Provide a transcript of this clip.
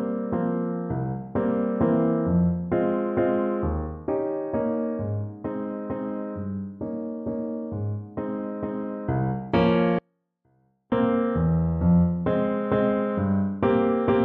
(no speech)